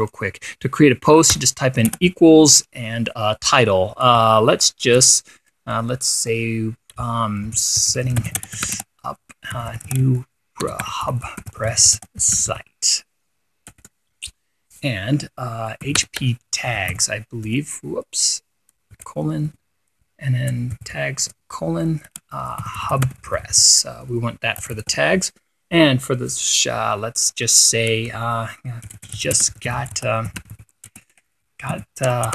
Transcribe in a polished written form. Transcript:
real quick. To create a post, you just type in equals and title. Let's just let's say setting up a new HubPress site. And HP tags, I believe, whoops, colon, and then tags, colon, HubPress. We want that for the tags. And for this, let's just say, just got